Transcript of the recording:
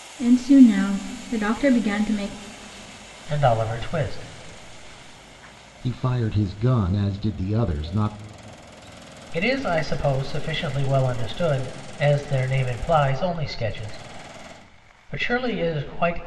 And soon now, the doctor began to make and Oliver Twist. He fired his gun, as did the others, not... It is, I suppose, sufficiently well understood, as their name implies, only sketches. But surely it is quite